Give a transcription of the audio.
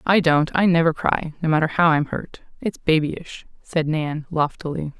I don't. I never cry, no matter how I'm hurt. It's babyish, said Nan loftily.